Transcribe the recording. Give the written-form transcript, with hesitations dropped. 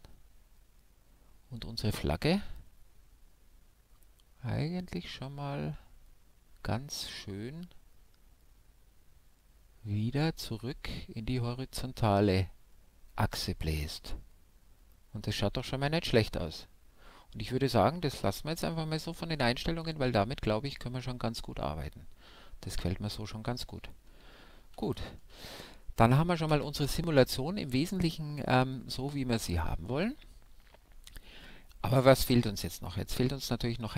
Und unsere Flagge eigentlich schon mal ganz schön wieder zurück in die horizontale Achse bläst. Und das schaut doch schon mal nicht schlecht aus. Und ich würde sagen, das lassen wir jetzt einfach mal so von den Einstellungen, weil damit, glaube ich, können wir schon ganz gut arbeiten. Das gefällt mir so schon ganz gut. Gut, dann haben wir schon mal unsere Simulation im Wesentlichen so, wie wir sie haben wollen. Aber was fehlt uns jetzt noch? Jetzt fehlt uns natürlich noch